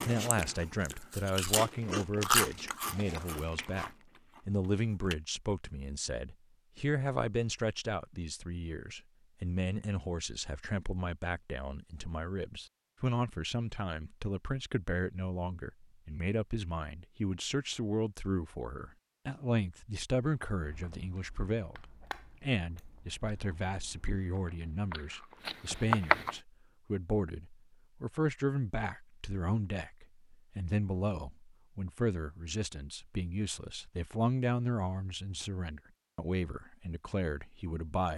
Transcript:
And at last I dreamt that I was walking over a bridge made of a whale's back, and the living bridge spoke to me and said, "Here have I been stretched out these 3 years, and men and horses have trampled my back down into my ribs." It went on for some time, till the prince could bear it no longer, and made up his mind he would search the world through for her. At length the stubborn courage of the English prevailed, and, despite their vast superiority in numbers, the Spaniards, who had boarded, were first driven back to their own deck, and then below, when further resistance being useless, they flung down their arms and surrendered, not waver, and declared he would abide